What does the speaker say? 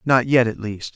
Not yet, at least.